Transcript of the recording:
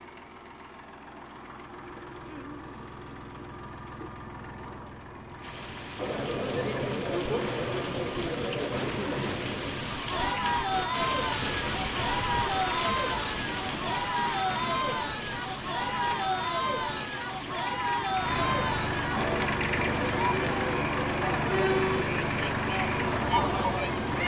(no speech)